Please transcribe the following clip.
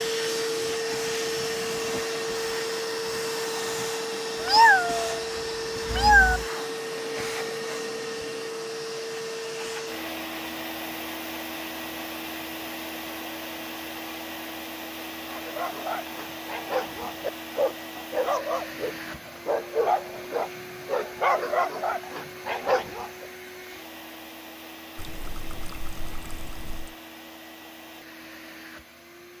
(no speech)